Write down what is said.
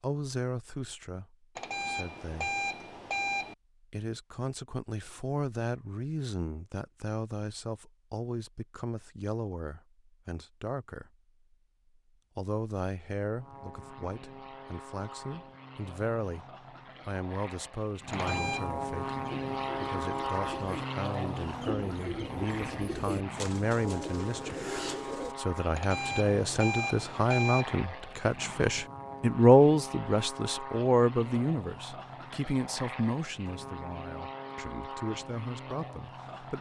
"O Zarathustra," said they, "it is consequently for that reason that thou thyself always becometh yellower and darker, although thy hair looketh white and flaxen. And verily, I am well disposed to mine eternal fate, because it doth not hound and hurry me, but leaveth me time for merriment and mischief, so that I have today ascended this high mountain to catch fish." It rolls the restless orb of the universe, keeping itself motionless the while, to which thou hast brought them, but